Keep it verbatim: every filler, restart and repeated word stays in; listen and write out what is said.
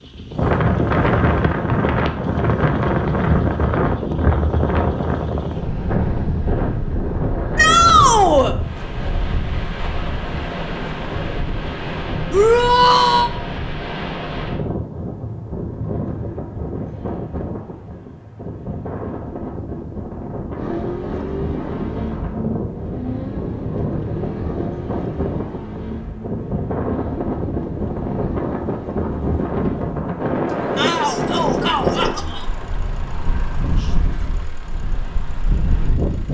(no speech)